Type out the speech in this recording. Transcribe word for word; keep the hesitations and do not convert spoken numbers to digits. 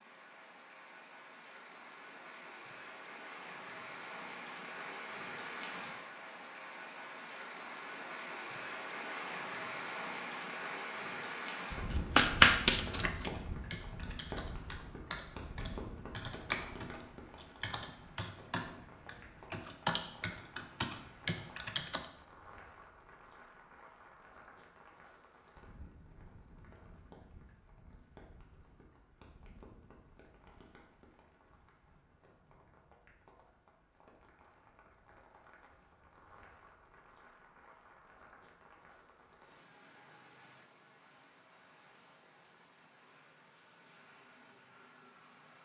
(no speech)